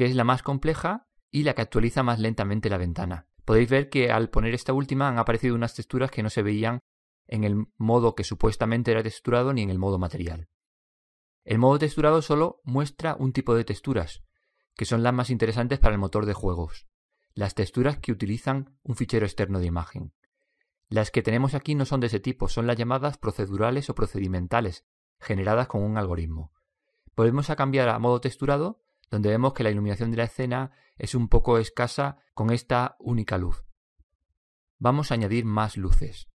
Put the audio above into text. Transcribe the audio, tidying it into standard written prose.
que es la más compleja y la que actualiza más lentamente la ventana. Podéis ver que al poner esta última han aparecido unas texturas que no se veían en el modo que supuestamente era texturado ni en el modo material. El modo texturado solo muestra un tipo de texturas, que son las más interesantes para el motor de juegos. Las texturas que utilizan un fichero externo de imagen. Las que tenemos aquí no son de ese tipo, son las llamadas procedurales o procedimentales, generadas con un algoritmo. Volvemos a cambiar a modo texturado, donde vemos que la iluminación de la escena es un poco escasa con esta única luz. Vamos a añadir más luces.